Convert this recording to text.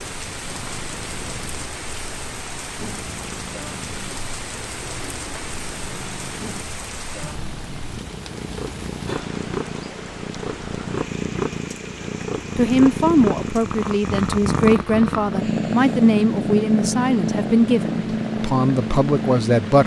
To him, far more appropriately than to his great-grandfather, might the name of William the Silent have been given. Upon the public was that but